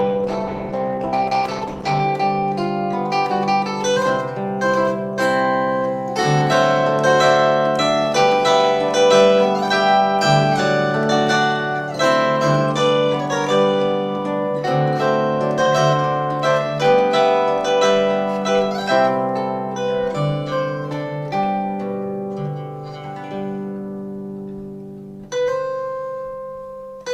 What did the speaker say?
(no speech)